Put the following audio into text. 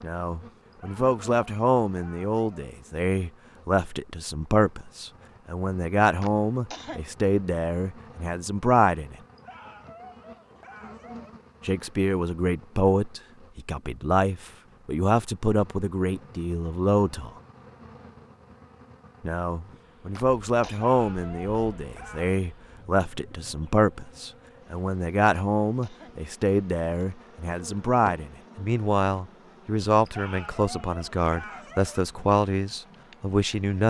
Now, when folks left home in the old days, they left it to some purpose. And when they got home, they stayed there and had some pride in it. Shakespeare was a great poet. He copied life, but you have to put up with a great deal of low talk. Now, when folks left home in the old days, they left it to some purpose. And when they got home, they stayed there and had some pride in it. And meanwhile, he resolved to remain close upon his guard, lest those qualities of which he knew nothing